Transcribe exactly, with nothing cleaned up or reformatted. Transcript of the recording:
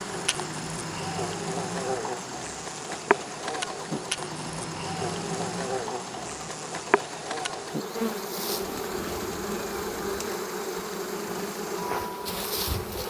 (no speech)